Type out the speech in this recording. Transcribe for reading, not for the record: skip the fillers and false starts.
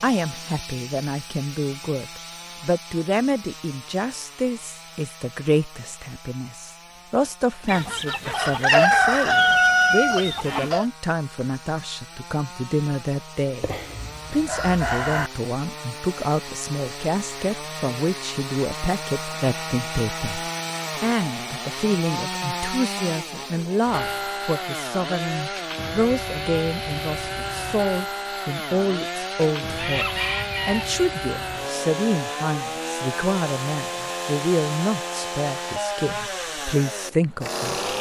I am happy when I can do good, but to remedy injustice is the greatest happiness. Rostov fancied the Severance. They waited a long time for Natasha to come to dinner that day. Prince Andrew went to one and took out a small casket from which he drew a packet wrapped in paper. And the feeling of enthusiasm and love for his sovereign rose again in Rostov's soul in all its old form. And should your Serene Highness require a man who will not spare his king, please think of me.